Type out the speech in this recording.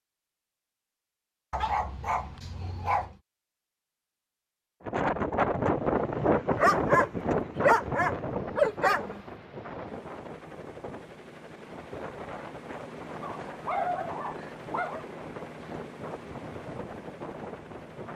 (no speech)